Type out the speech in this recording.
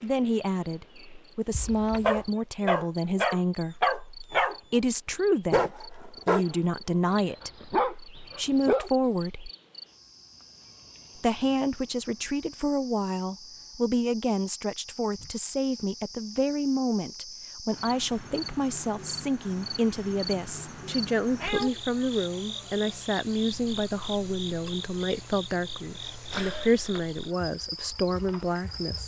Then he added, with a smile yet more terrible than his anger, "It is true, then? You do not deny it?" She moved forward. "The hand which has retreated for a while will be again stretched forth to save me at the very moment when I shall think myself sinking into the abyss." She gently put me from the room, and I sat musing by the hall window until night fell darkly, and a fearsome night it was, of storm and blackness.